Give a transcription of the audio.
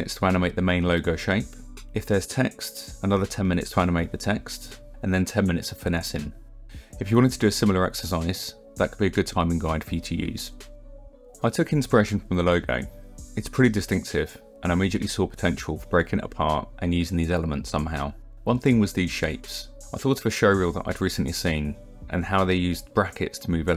minutes to animate the main logo shape. If there's text, another 10 minutes to animate the text, and then 10 minutes of finessing. If you wanted to do a similar exercise, that could be a good timing guide for you to use. I took inspiration from the logo. It's pretty distinctive, and I immediately saw potential for breaking it apart and using these elements somehow. One thing was these shapes. I thought of a showreel that I'd recently seen, and how they used brackets to move